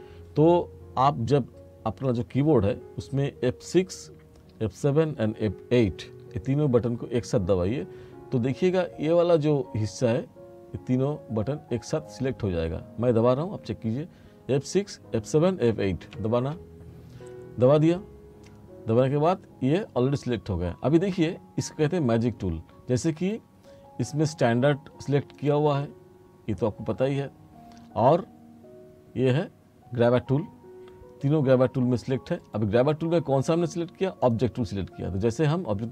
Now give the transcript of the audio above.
तो आप जब अपना जो कीबोर्ड है उसमें F6, F7 एंड F8 ये तीनों बटन को एक साथ दबाइए तो देखिएगा ये वाला जो हिस्सा है ये तीनों बटन एक साथ सिलेक्ट हो जाएगा। मैं दबा रहा हूँ, आप चेक कीजिए। F6, F7, F8 दबाना, दबा दिया। दबाने के बाद ये ऑलरेडी सिलेक्ट हो गया। अभी देखिए इसको कहते हैं मैजिक टूल। जैसे कि इसमें स्टैंडर्ड सिलेक्ट किया हुआ है, ये तो आपको पता ही है, और ये है ग्रैबर टूल, तीनों ग्रैबर टूल में सिलेक्ट है। अब ग्रैबर टूल में कौन सा हमने सिलेक्ट किया? ऑब्जेक्ट टूल सिलेक्ट किया। तो जैसे हम ऑब्जेक्ट